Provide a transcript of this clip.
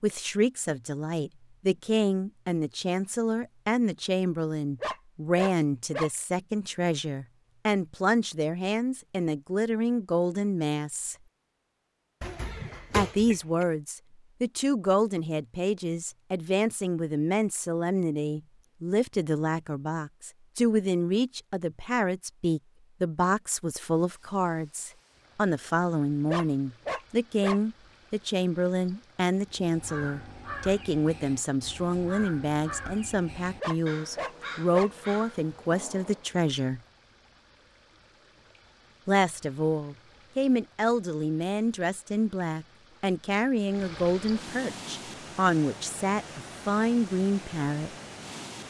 With shrieks of delight, the king and the chancellor and the chamberlain ran to this second treasure and plunged their hands in the glittering golden mass. At these words, the two golden-haired pages, advancing with immense solemnity, lifted the lacquer box to within reach of the parrot's beak. The box was full of cards. On the following morning, the king, the chamberlain, and the chancellor, taking with them some strong linen bags and some pack mules, rode forth in quest of the treasure. Last of all came an elderly man dressed in black and carrying a golden perch on which sat a fine green parrot.